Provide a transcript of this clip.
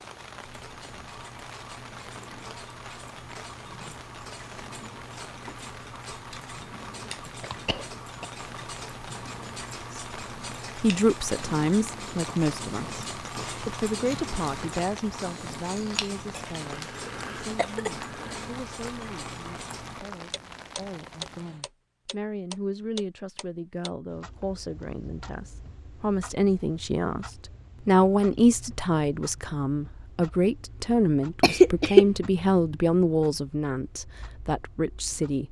He droops at times, like most of us. But for the greater part he bears himself as valiantly as his fellows. Who was so naive, all are gone. Marion, who was really a trustworthy girl, though of coarser grain than Tess, promised anything she asked. Now when Eastertide was come, a great tournament was proclaimed to be held beyond the walls of Nantes, that rich city,